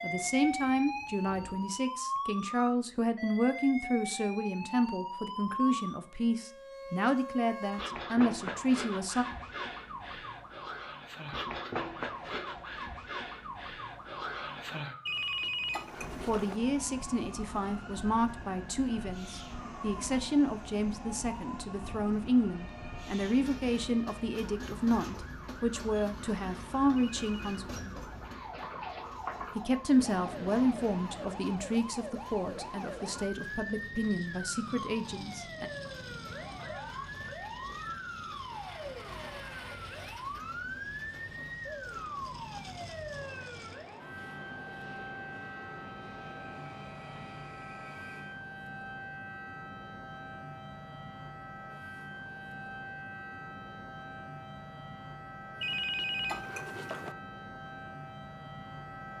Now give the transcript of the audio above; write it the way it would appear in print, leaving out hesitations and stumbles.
At the same time, July 26, King Charles, who had been working through Sir William Temple for the conclusion of peace, now declared that, unless a treaty was signed, for the year 1685 was marked by two events: the accession of James II to the throne of England and the revocation of the Edict of Nantes, which were to have far-reaching consequences. He kept himself well informed of the intrigues of the court and of the state of public opinion by secret agents,